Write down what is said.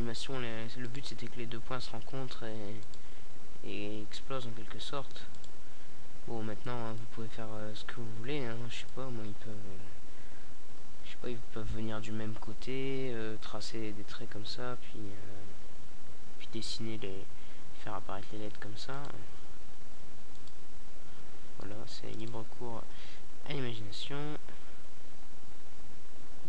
Le but c'était que les deux points se rencontrent et explosent en quelque sorte. Bon, maintenant vous pouvez faire ce que vous voulez, hein. Je sais pas, moi ils peuvent venir du même côté, tracer des traits comme ça, puis dessiner faire apparaître les lettres comme ça. Voilà, c'est libre cours à l'imagination.